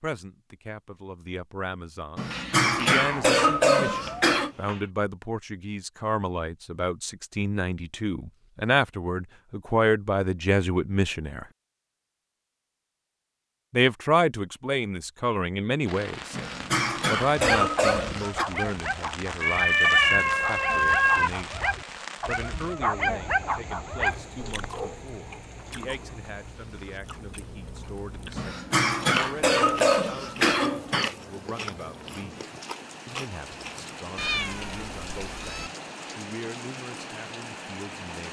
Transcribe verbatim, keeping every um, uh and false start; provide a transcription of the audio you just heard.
present the capital of the Upper Amazon, began as a simple mission founded by the Portuguese Carmelites about sixteen ninety-two, and afterward acquired by the Jesuit missionary. They have tried to explain this coloring in many ways, but I do not think the most learned have yet arrived at a satisfactory explanation. But an earlier laying had taken place two months before. The eggs had hatched under the action of the heat stored in the center, and already thousands of eggs were running about the beach. The inhabitants, gone from the Indians on both banks, who rear numerous cattle in the fields and